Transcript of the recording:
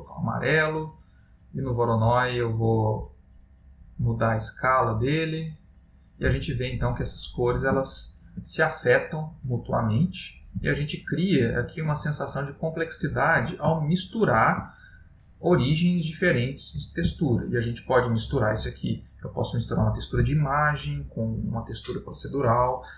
vou colocar um amarelo. E no Voronoi eu vou mudar a escala dele. E a gente vê então que essas cores elas se afetam mutuamente. E a gente cria aqui uma sensação de complexidade ao misturar origens diferentes de textura. E a gente pode misturar isso aqui. Eu posso misturar uma textura de imagem com uma textura procedural.